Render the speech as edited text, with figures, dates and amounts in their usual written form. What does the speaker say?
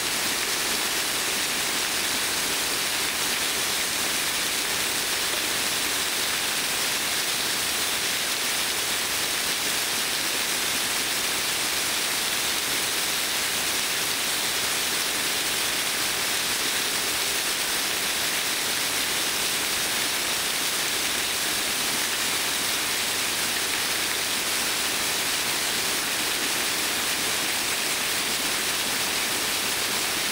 (no speech)